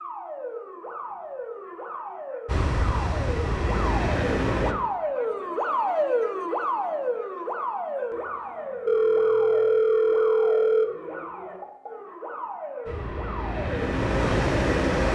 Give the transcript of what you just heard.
(no speech)